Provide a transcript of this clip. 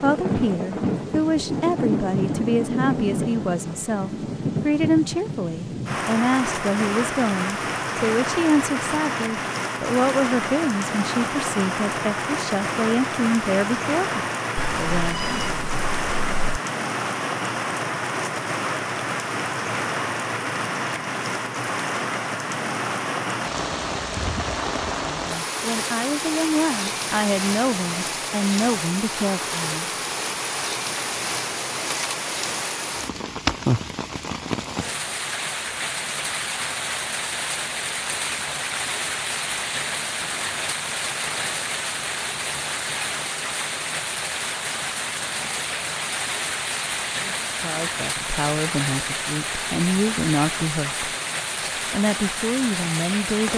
Father Peter, who wished everybody to be as happy as he was himself, greeted him cheerfully and asked where he was going, to which he answered sadly, but what were her feelings when she perceived that every chef lay empty there before her? When I was a young lad, I had no one and no one to care for me. Caused by the power of the magic flute, and you will not be hurt, and that before you were many days